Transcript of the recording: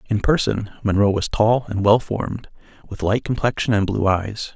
In person, Monroe was tall and well-formed, with light complexion and blue eyes.